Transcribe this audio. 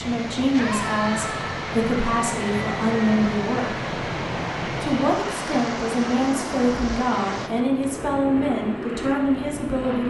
Genius has the capacity for unlimited work. To what extent does a man's faith in God and in his fellow men determine his ability